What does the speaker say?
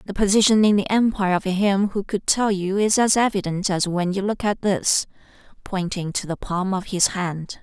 The position in the empire of him who could tell you is as evident as when you look at this," pointing to the palm of his hand.